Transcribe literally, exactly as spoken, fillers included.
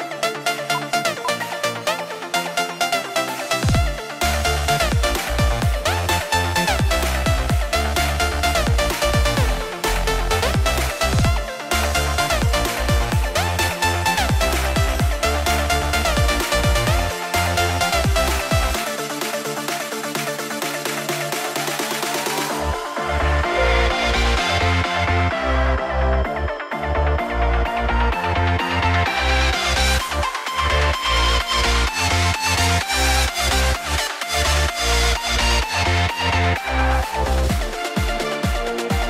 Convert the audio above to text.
(no speech)